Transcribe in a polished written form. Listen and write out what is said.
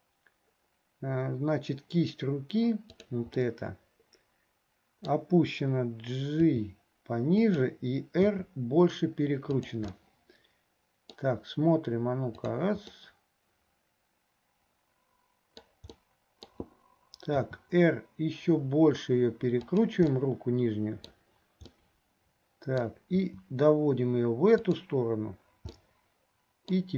Значит, кисть руки, вот это, опущена G пониже и R больше перекручена. Так, смотрим, а ну-ка, раз. Так, R еще больше ее перекручиваем, руку нижнюю. Так, и доводим ее в эту сторону. И теперь